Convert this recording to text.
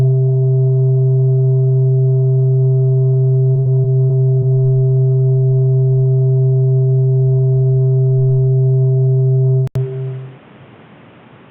(no speech)